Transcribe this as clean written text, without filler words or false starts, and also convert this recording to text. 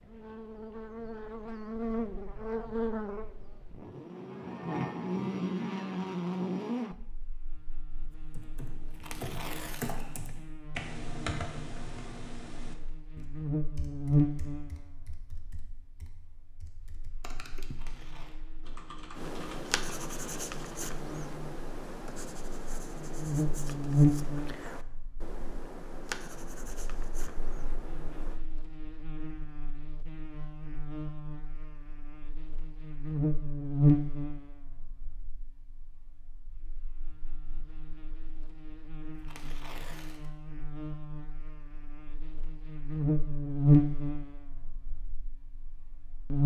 (no speech)